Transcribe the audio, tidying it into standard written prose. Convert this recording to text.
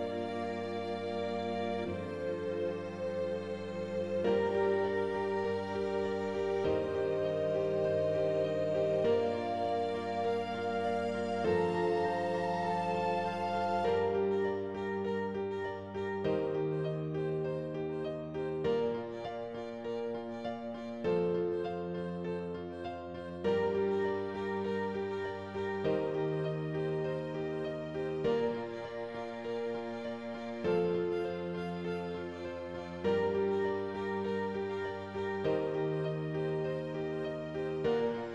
(no speech)